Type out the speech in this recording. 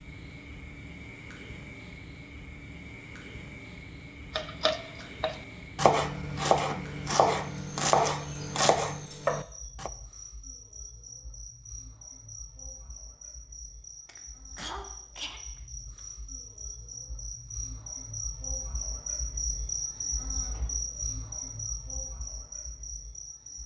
(no speech)